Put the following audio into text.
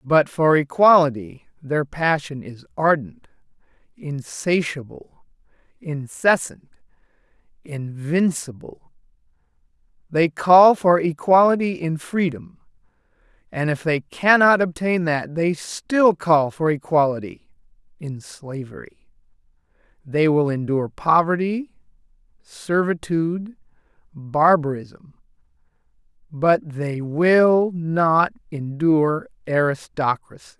But for equality, their passion is ardent, insatiable, incessant, invincible. They call for equality in freedom, and if they cannot obtain that, they still call for equality in slavery. They will endure poverty, servitude, barbarism, but they will not endure aristocracy.